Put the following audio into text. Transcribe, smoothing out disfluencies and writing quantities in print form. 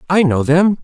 I know them.